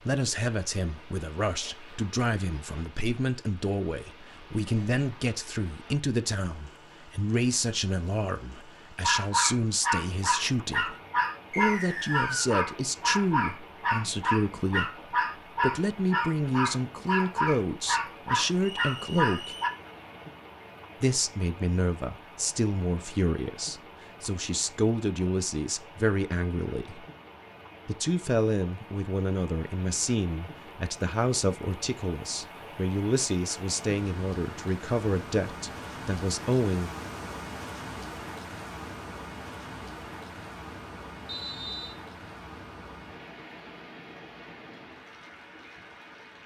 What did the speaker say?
Let us have at him with a rush to drive him from the pavement and doorway. We can then get through into the town and raise such an alarm as shall soon stay his shooting." "All that you have said is true," answered Euryclea. "But let me bring you some clean clothes, a shirt and cloak." This made Minerva still more furious, so she scolded Ulysses very angrily. The two fell in with one another in Messene at the house of Orticolus, where Ulysses was staying in order to recover a debt that was owing